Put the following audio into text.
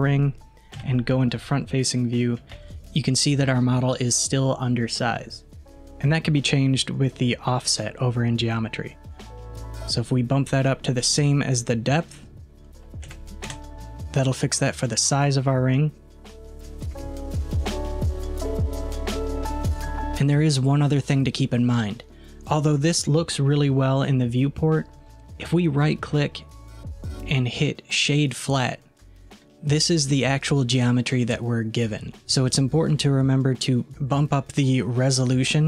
ring and go into front-facing view, you can see that our model is still undersized. And that can be changed with the offset over in geometry. So if we bump that up to the same as the depth, that'll fix that for the size of our ring. And there is one other thing to keep in mind. Although this looks really well in the viewport, if we right-click and hit Shade Flat, this is the actual geometry that we're given. So it's important to remember to bump up the resolution